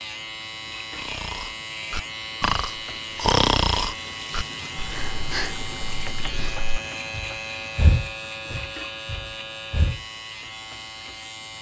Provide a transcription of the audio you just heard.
(no speech)